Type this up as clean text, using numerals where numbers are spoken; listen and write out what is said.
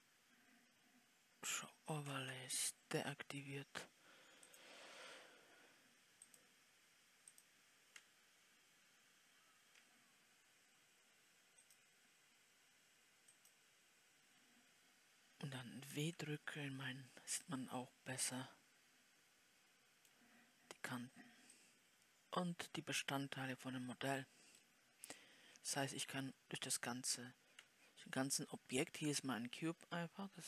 Show Overlays deaktiviert. Und dann W drücke, sieht man auch besser die Kanten und die Bestandteile von dem Modell. Das heißt, ich kann durch den ganzen Objekt, hier ist mein Cube einfach, das